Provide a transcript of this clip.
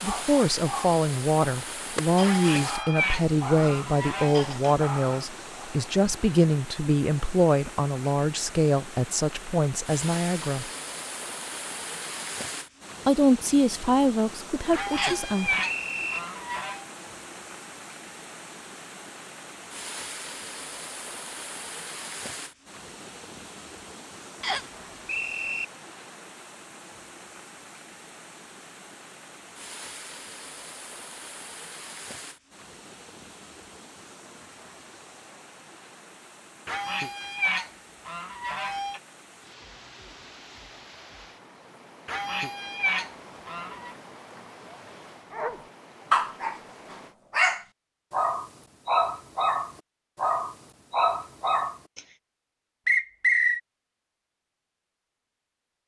The force of falling water, long used in a petty way by the old water mills, is just beginning to be employed on a large scale at such points as Niagara. I don't see as fireworks could help with this, Uncle.